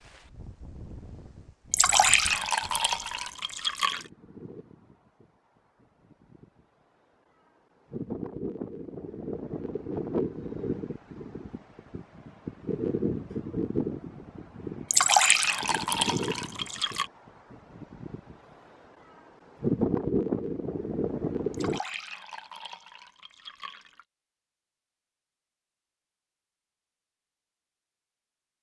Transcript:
(no speech)